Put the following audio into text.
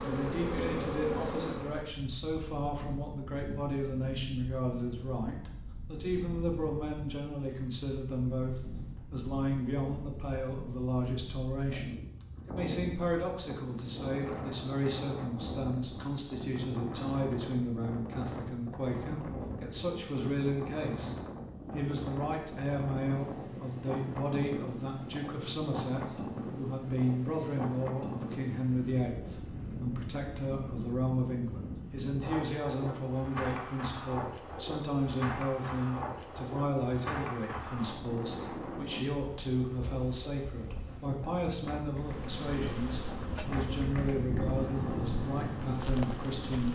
So we deviated in opposite directions so far from what the great body of the nation regarded as right, that even Liberal men generally considered them both as lying beyond the pale of the largest toleration. It may seem paradoxical to say that this very circumstance constituted a tie between the Roman Catholic and the Quaker, yet such was really the case. He was the right heir male of the body of that Duke of Somerset who had been brother-in-law of King Henry VIII and protector of the realm of England. His enthusiasm for one great principle sometimes impelled him to violate other great principles which he ought to have held sacred. By pious men of other persuasions he was generally regarded as a bright pattern of Christian